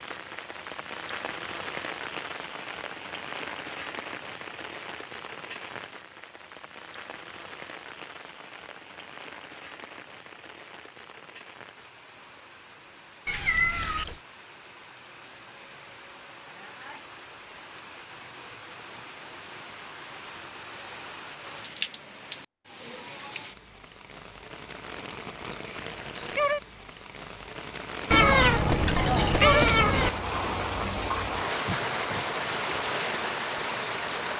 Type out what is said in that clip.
(no speech)